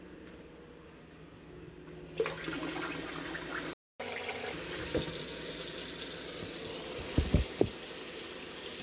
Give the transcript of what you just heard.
(no speech)